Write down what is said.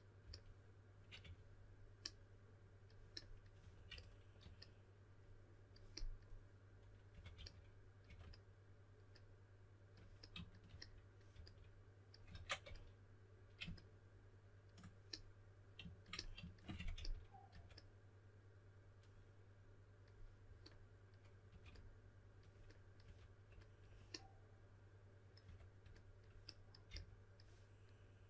(no speech)